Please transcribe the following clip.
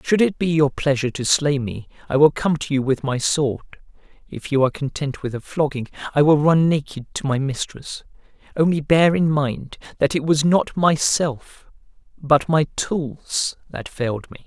Should it be your pleasure to slay me, I will come to you with my sword. If you are content with a flogging, I will run naked to my mistress. Only bear in mind that it was not myself, but my tools that failed me.